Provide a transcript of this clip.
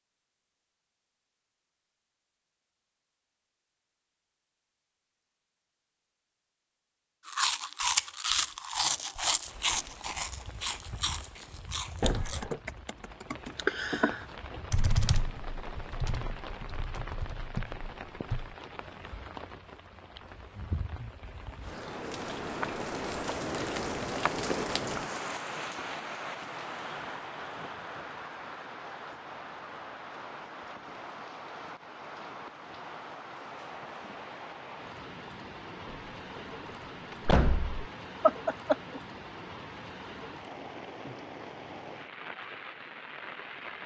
(no speech)